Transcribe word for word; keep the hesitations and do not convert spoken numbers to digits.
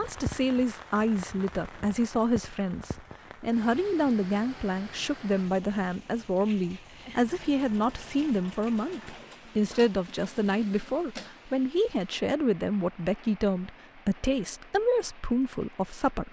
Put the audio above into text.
At last Cele's eyes lit up as he saw his friends, and hurrying down the gangplank shook them by the hand as warmly as if he had not seen them for a month, instead of just the night before, when he had shared with them what Becky termed a taste, a mere spoonful of supper.